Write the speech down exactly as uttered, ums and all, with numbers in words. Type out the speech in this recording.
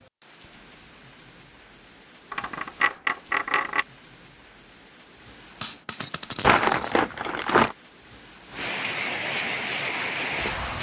(no speech)